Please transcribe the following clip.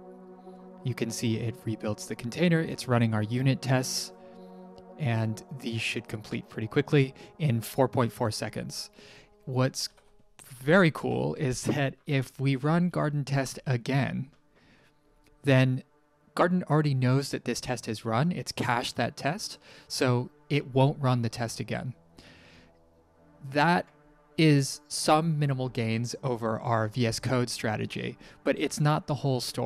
You can see it rebuilds the container. It's running our unit tests, and these should complete pretty quickly in 4.4 seconds. What's very cool is that if we run Garden test again, then Garden already knows that this test has run. It's cached that test, so it won't run the test again. That is some minimal gains over our VS Code strategy, but it's not the whole story.